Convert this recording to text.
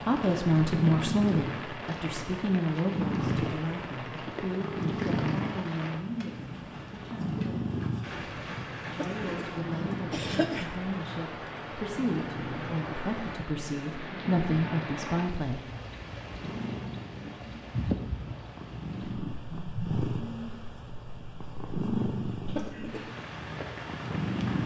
Athos mounted more slowly, after speaking in a low voice to the lackey, who, instead of following them immediately, returned to the inn. Charles, delighted at his friend's companionship, perceived, or affected to perceive, nothing of this by-play.